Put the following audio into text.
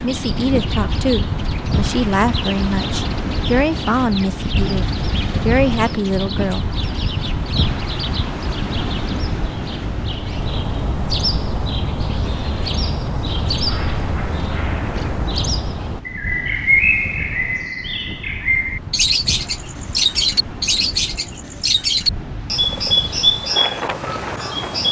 Missy Edith talked too, but she laughed very much. Very fond, Missy Edith. Very happy little girl.